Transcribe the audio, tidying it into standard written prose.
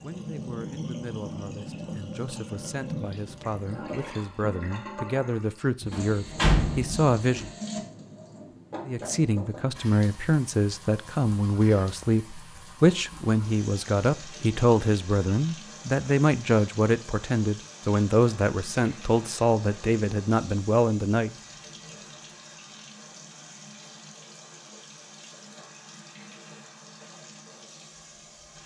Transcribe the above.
When they were in the middle of harvest, and Joseph was sent by his father with his brethren to gather the fruits of the earth, he saw a vision, exceeding the customary appearances that come when we are asleep, which, when he was got up, he told his brethren, that they might judge what it portended. So when those that were sent told Saul that David had not been well in the night,